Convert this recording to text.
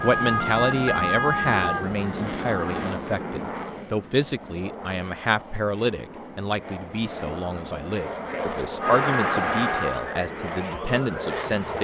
What mentality I ever had remains entirely unaffected, though physically I am a half-paralytic and likely to be so long as I live. But there's arguments of detail as to the dependence of sense